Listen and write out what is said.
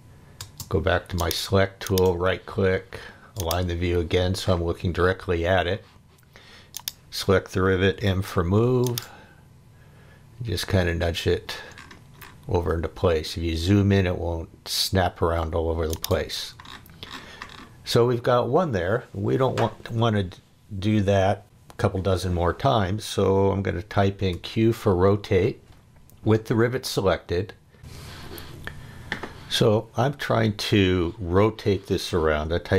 Go back to my select tool, right click, align the view again so I'm looking directly at it. Select the rivet, M for move, just kind of nudge it over into place. If you zoom in, it won't snap around all over the place. So we've got one there. We don't want to do that a couple dozen more times, so I'm going to type in Q for rotate with the rivet selected. So I'm trying to rotate this around. I type